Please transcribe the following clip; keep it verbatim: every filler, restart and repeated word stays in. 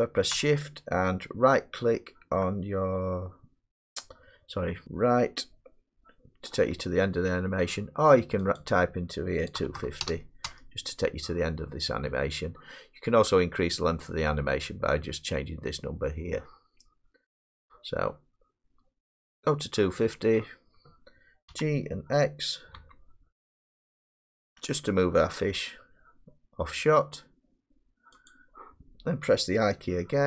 press shift and right click on your, sorry, right to take you to the end of the animation, or you can type into here two fifty just to take you to the end of this animation. You can also increase the length of the animation by just changing this number here. So go to two fifty, G and X just to move our fish off shot, then press the I key again.